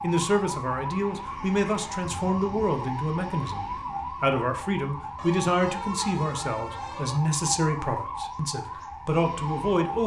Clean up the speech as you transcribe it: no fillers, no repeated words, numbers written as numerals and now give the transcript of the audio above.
In the service of our ideals, we may thus transform the world into a mechanism. Out of our freedom, we desire to conceive ourselves as necessary products, but ought to avoid